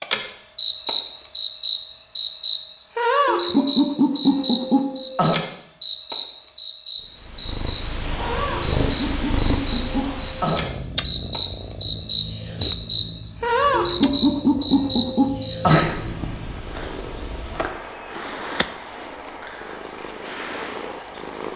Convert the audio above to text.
(no speech)